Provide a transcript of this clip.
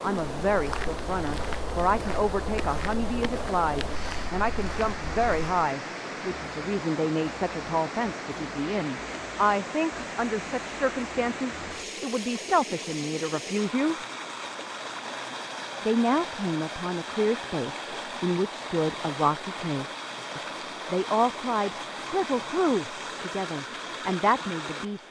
I'm a very swift runner, for I can overtake a honeybee as it flies, and I can jump very high, which is the reason they made such a tall fence to keep me in. I think, under such circumstances, it would be selfish in me to refuse you. They now came upon a clear space in which stood a rocky cave. They all cried, "Grizzle through!" together, and that made the beast